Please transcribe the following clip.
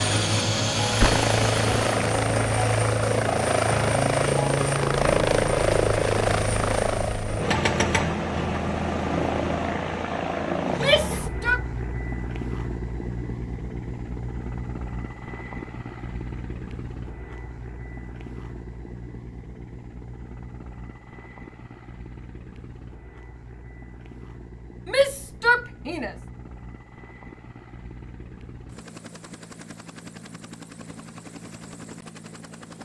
Penis.